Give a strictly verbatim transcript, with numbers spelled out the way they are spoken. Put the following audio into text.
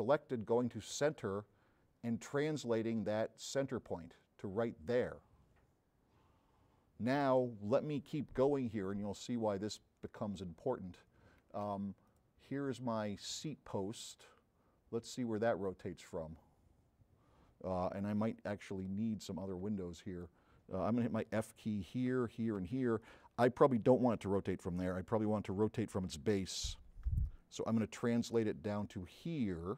selected going to center and translating that center point to right there. Now, let me keep going here and you'll see why this becomes important. Um, here's my seat post. Let's see where that rotates from. Uh, and I might actually need some other windows here. Uh, I'm going to hit my F key here, here, and here. I probably don't want it to rotate from there. I probably want it to rotate from its base. So I'm going to translate it down to here.